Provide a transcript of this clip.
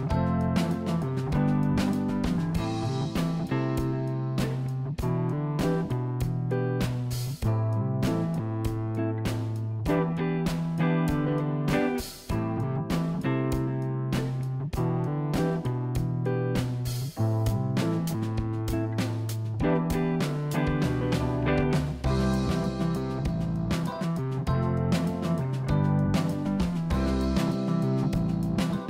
(no speech)